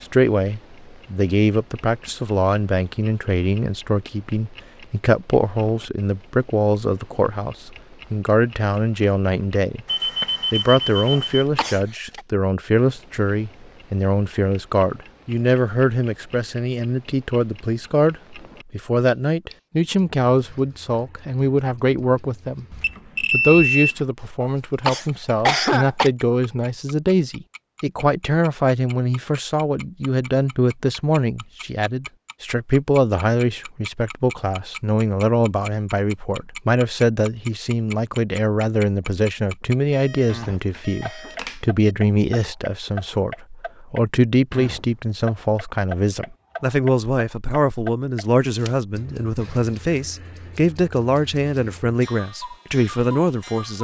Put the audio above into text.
Straightway they gave up the practice of law and banking and trading and storekeeping, and cut portholes in the brick walls of the courthouse, and guarded town and jail night and day. They brought their own fearless judge, their own fearless jury, and their own fearless guard. You never heard him express any enmity toward the police guard? Before that night, Newcham cows would sulk, and we would have great work with them. But those used to the performance would help themselves, and up they'd go as nice as a daisy. It quite terrified him when he first saw what you had done to it this morning," she added. Strict people of the highly respectable class, knowing a little about him by report, might have said that he seemed likely to err rather in the possession of too many ideas than too few, to be a dreamyist of some sort, or too deeply steeped in some false kind of ism. Leffingwell's wife, a powerful woman as large as her husband, and with a pleasant face, gave Dick a large hand and a friendly grasp. Victory for the Northern forces